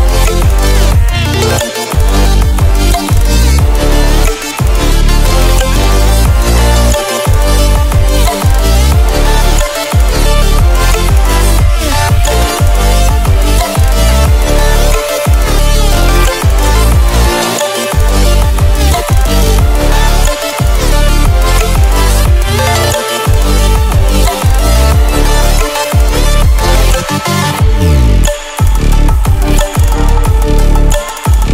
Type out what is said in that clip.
(no speech)